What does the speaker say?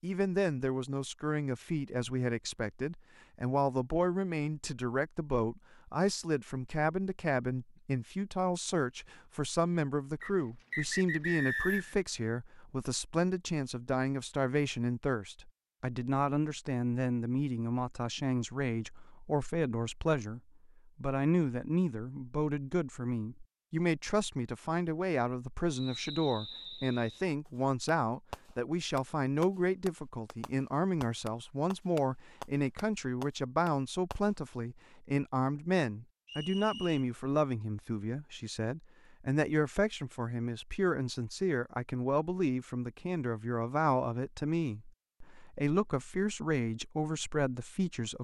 Even then, there was no scurrying of feet as we had expected, and while the boy remained to direct the boat, I slid from cabin to cabin in futile search for some member of the crew. We seemed to be in a pretty fix here, with a splendid chance of dying of starvation and thirst. I did not understand then the meaning of Ma Ta-Shang's rage or Feodor's pleasure, but I knew that neither boded good for me. You may trust me to find a way out of the prison of Shador, and I think, once out, that we shall find no great difficulty in arming ourselves once more in a country which abounds so plentifully in armed men. I do not blame you for loving him, Thuvia, she said, and that your affection for him is pure and sincere I can well believe from the candor of your avowal of it to me. A look of fierce rage overspread the features of